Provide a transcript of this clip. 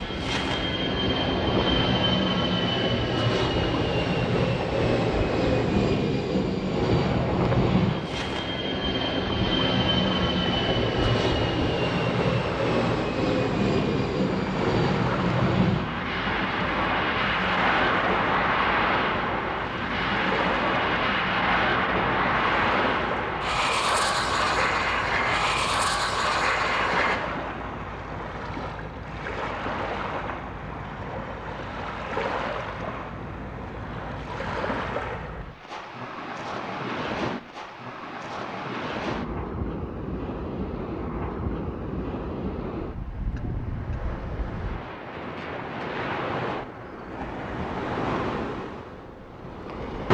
(no speech)